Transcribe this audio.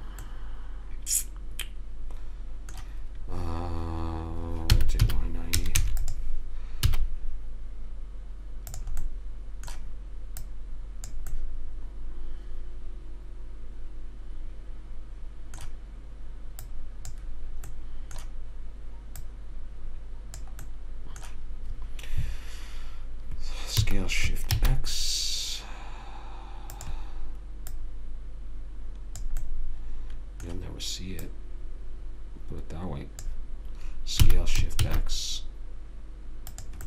We'll take 190. Scale shift X. You'll never see it. Put it that way. Scale shift X.